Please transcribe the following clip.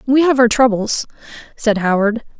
"We have our troubles," said Howard.